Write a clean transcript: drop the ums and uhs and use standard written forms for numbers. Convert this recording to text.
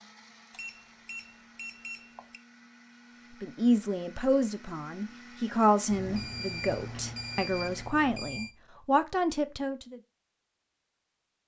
but easily imposed upon, he calls him the Goat. Tiger rose quietly, walked on tiptoe to the